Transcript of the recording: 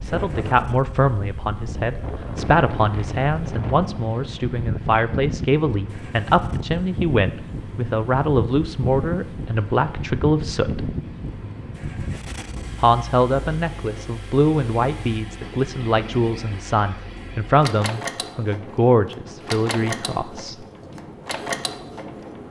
settled the cap more firmly upon his head, spat upon his hands, and once more, stooping in the fireplace, gave a leap, and up the chimney he went, with a rattle of loose mortar and a black trickle of soot. Hans held up a necklace of blue and white beads that glistened like jewels in the sun. In front of them hung a gorgeous filigree cross.